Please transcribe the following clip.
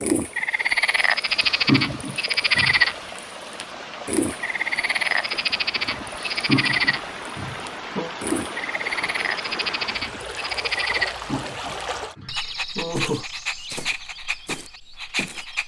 (no speech)